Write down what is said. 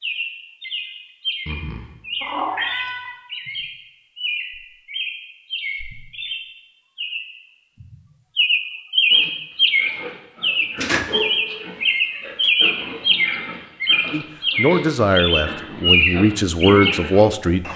Mhm. Nor desire left when he reaches words of Wall Street